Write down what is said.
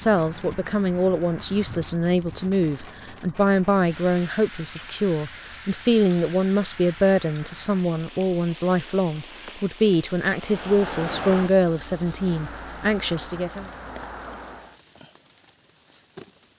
themselves what becoming all at once useless and unable to move, and by and by growing hopeless of cure, and feeling that one must be a burden to someone all one's life long, would be to an active, willful, strong girl of 17, anxious to get out.